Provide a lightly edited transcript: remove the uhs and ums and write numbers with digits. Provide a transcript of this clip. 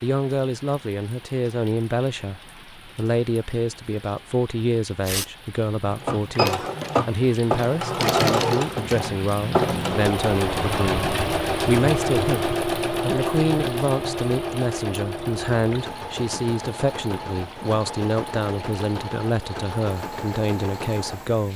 The young girl is lovely, and her tears only embellish her. The lady appears to be about 40 years of age, the girl about 14. And he is in Paris, continued he, addressing Raoul, then turning to the Queen. We may still hope. And the Queen advanced to meet the messenger, whose hand she seized affectionately, whilst he knelt down and presented a letter to her, contained in a case of gold.